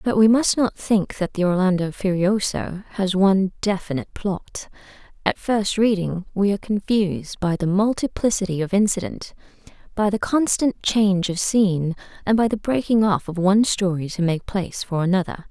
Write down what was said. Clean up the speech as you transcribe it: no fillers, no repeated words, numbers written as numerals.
But we must not think that the Orlando Furioso has one definite plot. At first reading, we are confused by the multiplicity of incident, by the constant change of scene, and by the breaking off of one story to make place for another.